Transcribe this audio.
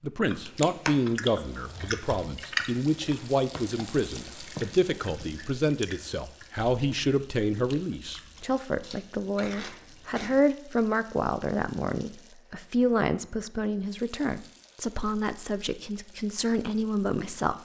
The prince, not being governor of the province in which his wife was imprisoned, a difficulty presented itself how he should obtain her release. Chelford, like the lawyer, had heard from Mark Wylder that morning a few lines postponing his return. "It's upon that subject can concern any one but myself,"